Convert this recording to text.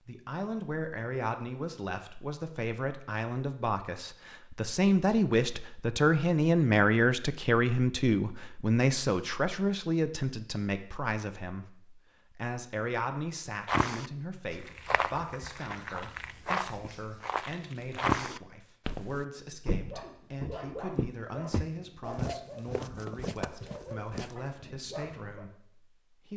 The island where Ariadne was left was the favourite island of Bacchus, the same that he wished the Tyrrhenian mariners to carry him to, when they so treacherously attempted to make prize of him. As Ariadne sat lamenting her fate, Bacchus found her, consoled her, and made her his wife. The words escaped, and he could neither unsay his promise nor her request. Mo had left his stateroom. He